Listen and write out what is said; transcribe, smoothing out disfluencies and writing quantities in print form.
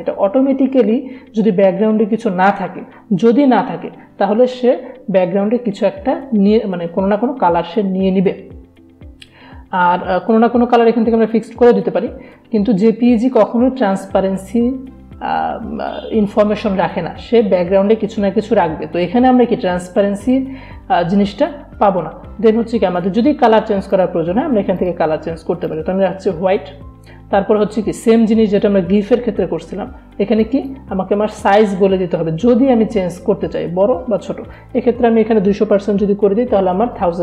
এটা অটোমেটিক্যালি যদি ব্যাকগ্রাউন্ডে কিছু না থাকে, যদি না থাকে তাহলে সে ব্যাকগ্রাউন্ডে কিছু একটা নিয়ে মানে কোনো না কোনো কালার সে নিয়ে নেবে। আর কোনো না কোনো কালার এখান থেকে আমরা ফিক্সড করে দিতে পারি। কিন্তু জেপিইজি কখনোই ট্রান্সপারেন্সি ইনফরমেশন রাখে না, সে ব্যাকগ্রাউন্ডে কিছু না কিছু রাখবে। তো এখানে আমরা কি ট্রান্সপারেন্সি জিনিসটা পাবো না। দেন হচ্ছে কি আমাদের যদি কালার চেঞ্জ করার প্রয়োজন হয় আমরা এখান থেকে কালার চেঞ্জ করতে পারি। তো আমরা হচ্ছে হোয়াইট, তারপর হচ্ছে কি সেম জিনিস যেটা আমরা গ্লিফের ক্ষেত্রে করছিলাম, এখানে কি আমাকে আমার সাইজ বলে দিতে হবে যদি আমি চেঞ্জ করতে চাই বড় বা ছোট। এক্ষেত্রে আমি এখানে 200% যদি করে দিই তাহলে আমার 1000